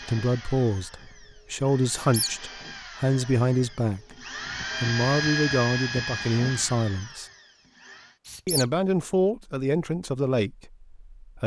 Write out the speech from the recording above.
Captain Blood paused, shoulders hunched, hands behind his back, and mildly regarded the buccaneer in silence. An abandoned fort at the entrance of the lake.